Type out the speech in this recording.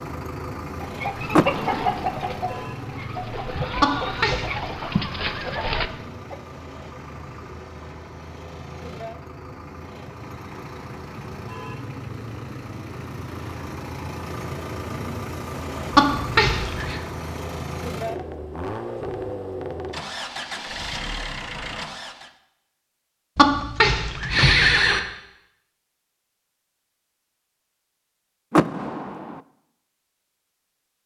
(no speech)